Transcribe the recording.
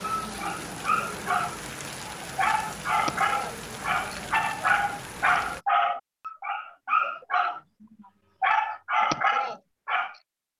(no speech)